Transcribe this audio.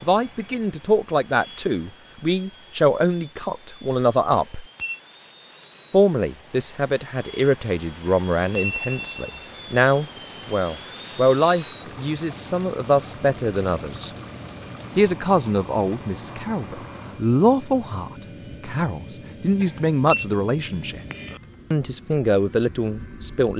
If I begin to talk like that too, we shall only cut one another up." Formerly, this habit had irritated Romran intensely. Now, well, life uses some of us better than others. He is a cousin of old Mrs. Carroll, though. Lawful heart. Carrolls didn't used to make much of the relationship. And his finger with the little spilt